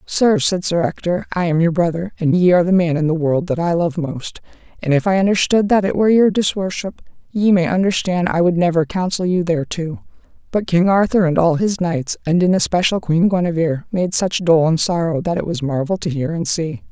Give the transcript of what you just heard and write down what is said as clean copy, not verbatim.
"Sir," said Sir Ector, "I am your brother, and ye are the man in the world that I love most. And if I understood that it were your disworship, ye may understand I would never counsel you thereto." But King Arthur and all his knights, and in especial Queen Guinevere, made such dole and sorrow that it was marvel to hear and see.